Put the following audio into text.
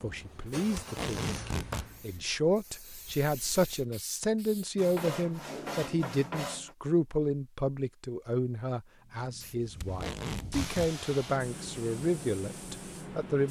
for she pleased the king. In short, she had such an ascendancy over him that he didn't scruple in public to own her as his wife. He came to the banks of a rivulet at the